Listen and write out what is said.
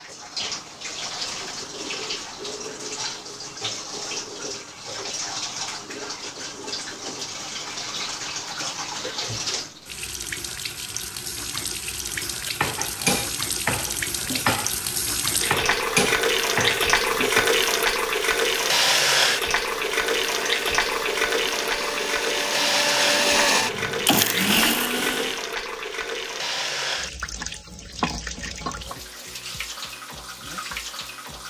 (no speech)